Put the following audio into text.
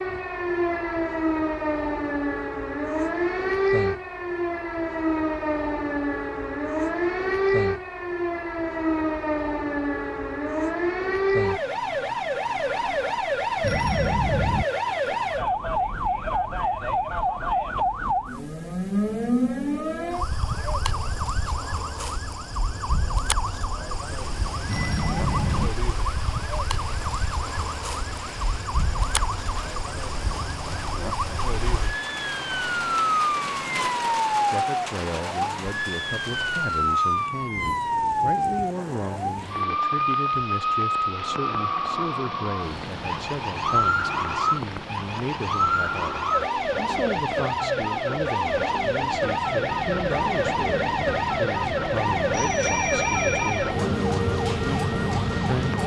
Claro, claro, claro. Rough trail led to a couple of cabins in the canyon. Rightly or wrongly, he attributed the mischief to a certain silver gray that had several times been seen in the neighborhood that autumn. He sold the fox skin unavenged and saved $14 for it, whereas the common red fox skin was worth $1.